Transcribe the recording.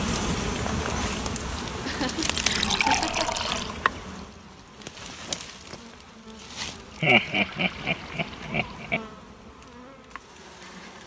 (no speech)